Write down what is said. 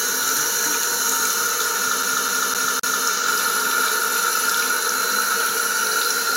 (no speech)